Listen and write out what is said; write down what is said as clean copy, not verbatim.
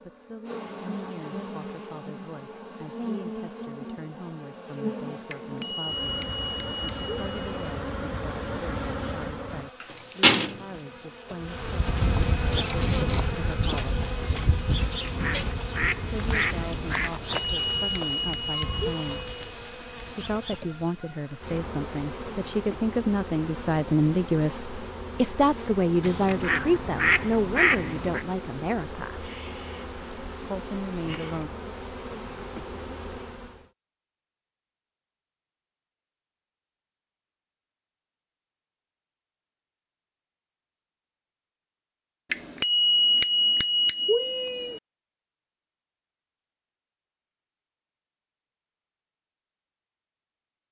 But Sylvia was coming near to caught her father's voice, as he and Kester returned homewards from the day's work in the plough field, and she started away with what appeared like shy fright, leaving Charlie to explain his purpose to her father. Sylvia galloping off was pulled suddenly up by his silence. She felt that he wanted her to say something, but she could think of nothing besides an ambiguous, "If that's the way you desire to treat them, no wonder you don't like America." Coulson remained alone.